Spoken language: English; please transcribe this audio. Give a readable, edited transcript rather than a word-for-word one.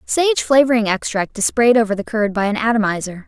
Sage flavoring extract is sprayed over the curd by an atomizer.